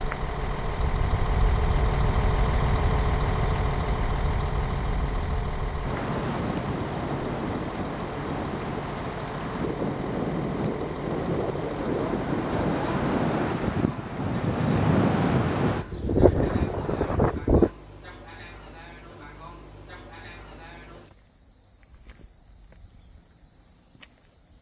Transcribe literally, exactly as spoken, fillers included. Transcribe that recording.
(no speech)